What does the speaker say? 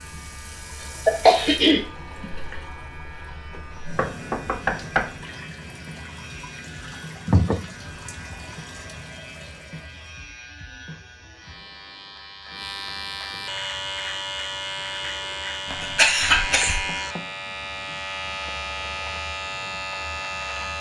(no speech)